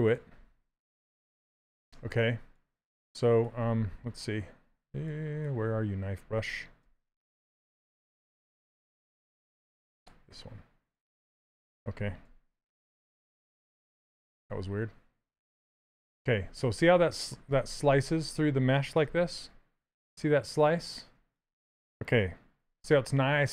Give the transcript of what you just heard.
it. Okay. So, let's see. Where are you, knife brush? This one. Okay. That was weird. Okay, so see how that slices through the mesh like this? See that slice? Okay. See how it's nice